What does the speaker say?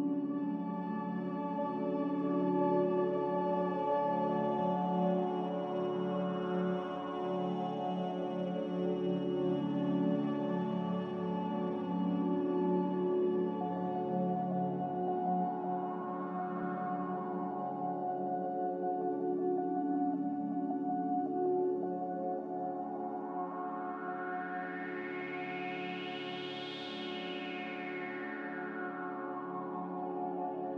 (no speech)